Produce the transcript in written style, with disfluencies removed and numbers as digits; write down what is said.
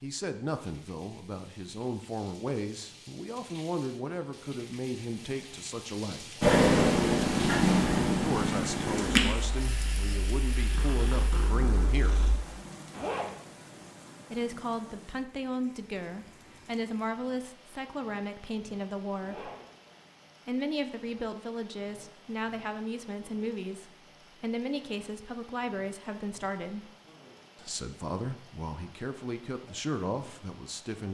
He said nothing, though, about his own former ways, and we often wondered whatever could have made him take to such a life. Yours, I suppose, Marston, or you wouldn't be cool enough to bring them here. It is called the Panthéon de Guerre, and is a marvelous cycloramic painting of the war. In many of the rebuilt villages, now they have amusements and movies, and in many cases, public libraries have been started, said Father, while he carefully cut the shirt off that was stiffened